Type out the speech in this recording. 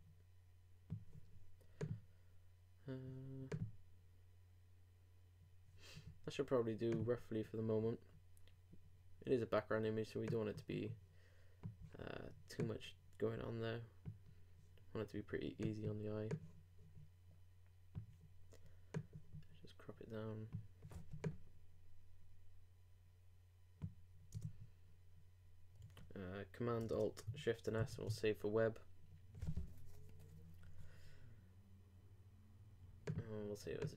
That should probably do roughly for the moment. It is a background image, so we don't want it to be too much going on there. I want it to be pretty easy on the eye. Just crop it down. Command Alt Shift and S, and we'll save for web. And we'll say it was